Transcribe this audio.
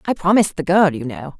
I promised the girl, you know.